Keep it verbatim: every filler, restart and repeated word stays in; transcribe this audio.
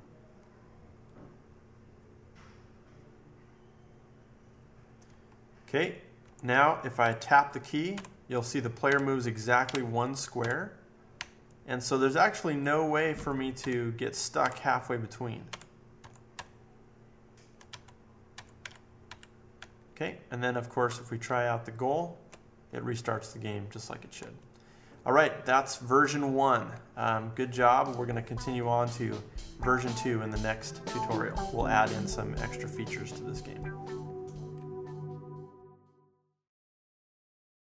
Okay, now if I tap the key, you'll see the player moves exactly one square. And so there's actually no way for me to get stuck halfway between. Okay, and then of course if we try out the goal, it restarts the game just like it should. All right, that's version one. Um, good job. We're going to continue on to version two in the next tutorial. We'll add in some extra features to this game.